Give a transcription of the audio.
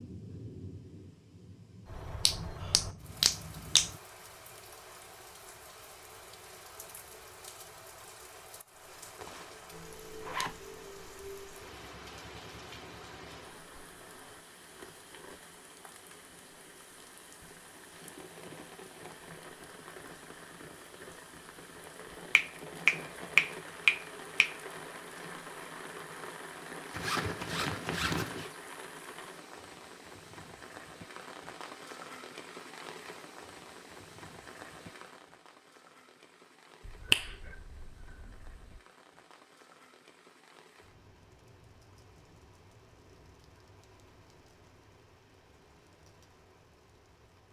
(no speech)